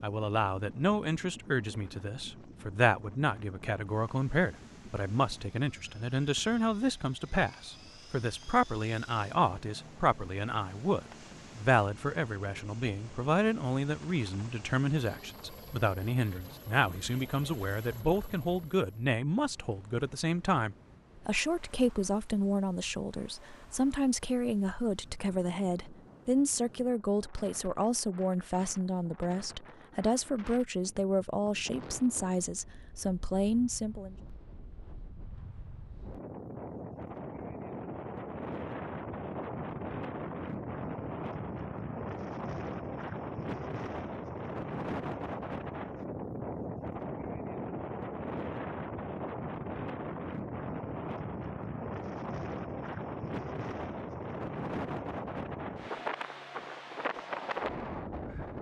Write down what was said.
I will allow that no interest urges me to this, for that would not give a categorical imperative, but I must take an interest in it and discern how this comes to pass. For this properly an I ought is properly an I would, valid for every rational being, provided only that reason determine his actions, without any hindrance. Now he soon becomes aware that both can hold good, nay, must hold good at the same time. A short cape was often worn on the shoulders, sometimes carrying a hood to cover the head. Thin circular gold plates were also worn fastened on the breast, and as for brooches, they were of all shapes and sizes, some plain, simple, and...